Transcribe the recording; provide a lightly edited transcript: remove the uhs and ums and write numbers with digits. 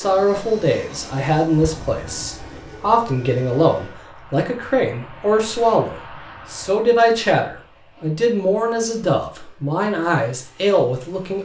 Sorrowful days I had in this place, often getting alone, like a crane or a swallow. So did I chatter. I did mourn as a dove, mine eyes ail with looking